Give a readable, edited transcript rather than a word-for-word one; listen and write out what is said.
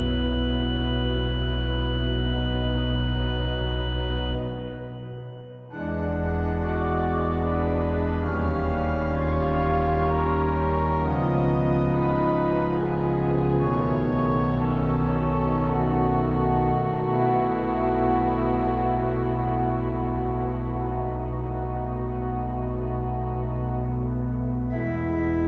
(no speech)